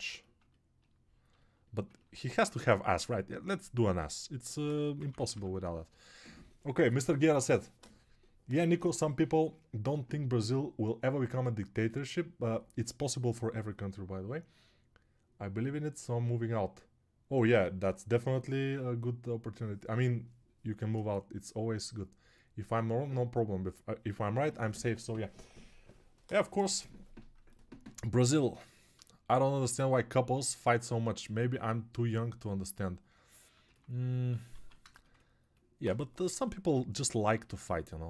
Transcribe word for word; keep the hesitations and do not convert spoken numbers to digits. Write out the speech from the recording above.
much. But he has to have ass, right? Yeah, let's do an ass. It's uh, impossible without that. Okay, Mister Guerra said, yeah, Nico, some people don't think Brazil will ever become a dictatorship. Uh, it's possible for every country, by the way. I believe in it, so I'm moving out. Oh yeah, that's definitely a good opportunity. I mean, you can move out. It's always good. If I'm wrong, no problem. If, uh, if I'm right, I'm safe. So yeah. Yeah, of course. Brazil. I don't understand why couples fight so much. Maybe I'm too young to understand. Mm. Yeah, but uh, some people just like to fight, you know.